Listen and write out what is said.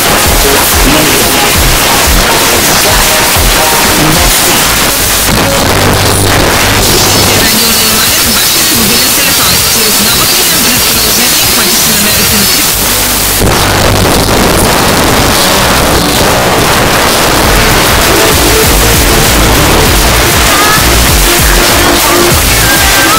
(no speech)